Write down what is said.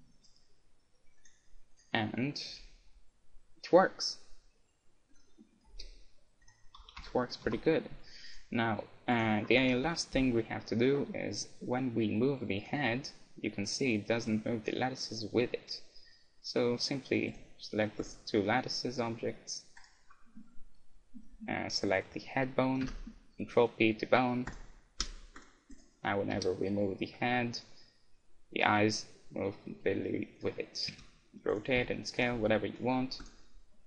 And it works. It works pretty good. Now, the last thing we have to do is when we move the head, you can see it doesn't move the lattices with it. So simply select the two lattices objects, select the head bone, Control P to bone. Now whenever we move the head, the eyes move completely with it. Rotate and scale whatever you want.